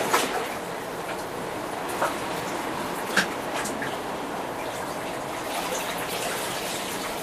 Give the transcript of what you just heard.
(no speech)